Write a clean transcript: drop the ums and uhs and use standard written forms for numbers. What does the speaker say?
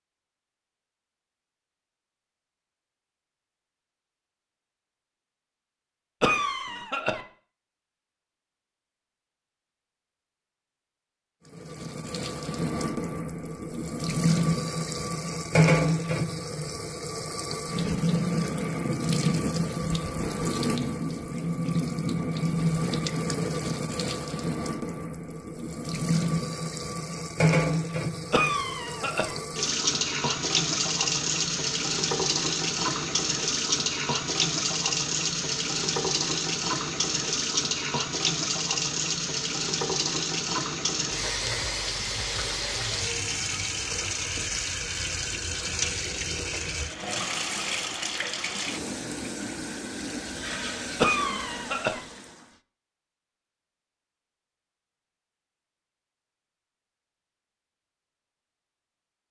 (no speech)